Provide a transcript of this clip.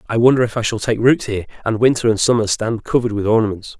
I wonder if I shall take root here, and winter and summer stand covered with ornaments.